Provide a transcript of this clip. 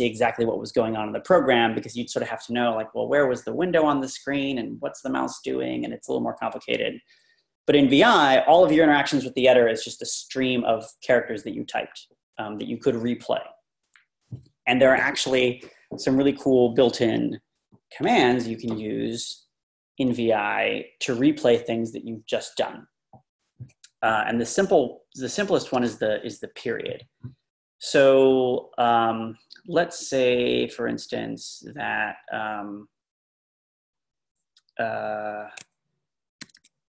exactly what was going on in the program, because you'd sort of have to know, like, well, where was the window on the screen and what's the mouse doing? And it's a little more complicated. But in VI, all of your interactions with the editor is just a stream of characters that you typed that you could replay. And there are actually some really cool built-in commands you can use in VI to replay things that you've just done. And the simplest one is the period. So let's say, for instance, that